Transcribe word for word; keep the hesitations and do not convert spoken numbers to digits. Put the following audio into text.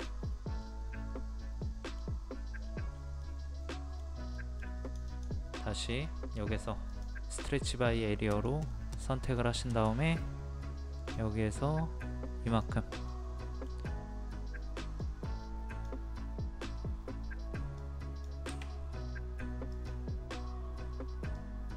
다시 여기서 스트레치 바이 에리어로 선택을 하신 다음에 여기에서 이만큼